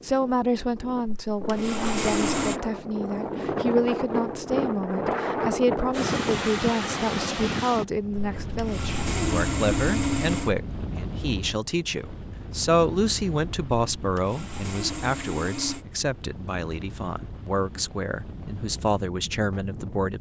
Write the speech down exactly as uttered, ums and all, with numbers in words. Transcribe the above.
So matters went on till one evening Denis told Tephany that he really could not stay a moment, as he had promised to go to a dance that was to be held in the next village. "You are clever and quick, and he shall teach you." So Lucy went to Bobsborough, and was afterwards accepted by Lady Fawn, Warwick Square, and whose father was chairman of the board of